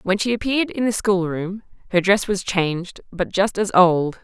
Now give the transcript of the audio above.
When she appeared in the schoolroom, her dress was changed, but just as old,